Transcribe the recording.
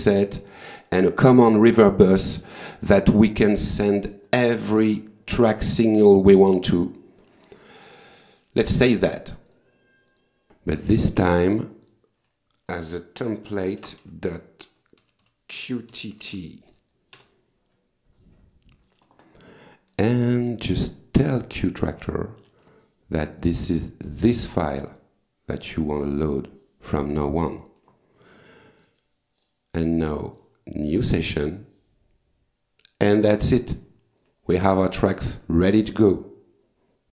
set and a common river bus that we can send every track signal we want to. Let's say that. But this time as a template.qtt. And just tell QTractor that this is this file that you want to load from now on. And now, new session, and that's it. We have our tracks ready to go.